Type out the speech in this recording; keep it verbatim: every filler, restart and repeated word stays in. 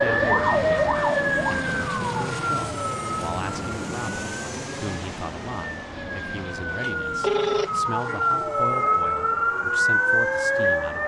while asking Rama, whom he thought alive, if he was in readiness, smelled the hot boiled oil, which sent forth steam out of